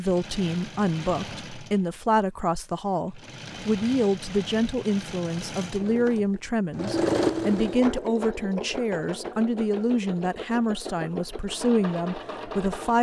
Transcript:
Ville team, unbooked, in the flat across the hall, would yield to the gentle influence of delirium tremens and begin to overturn chairs under the illusion that Hammerstein was pursuing them with a